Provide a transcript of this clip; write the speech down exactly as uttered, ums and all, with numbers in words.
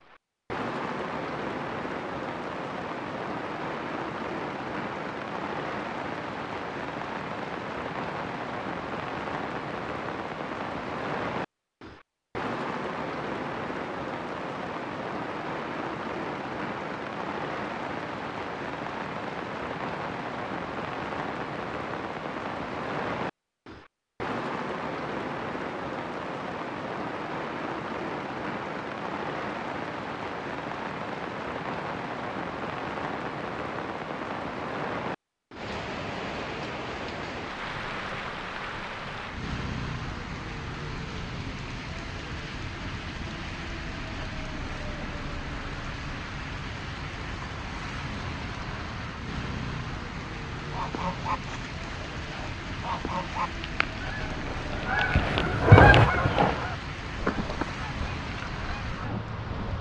(no speech)